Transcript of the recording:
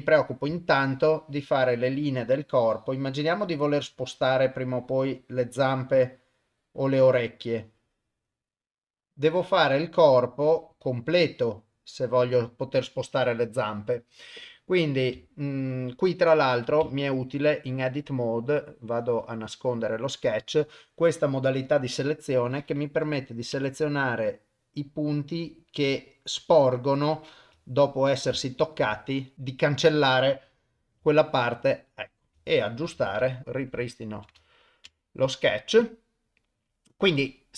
preoccupo intanto di fare le linee del corpo. Immaginiamo di voler spostare prima o poi le zampe o le orecchie. Devo fare il corpo completo se voglio poter spostare le zampe. Quindi qui tra l'altro mi è utile in edit mode, vado a nascondere lo sketch, questa modalità di selezione che mi permette di selezionare i punti che sporgono dopo essersi toccati, di cancellare quella parte, ecco, e aggiustare, ripristino lo sketch. Quindi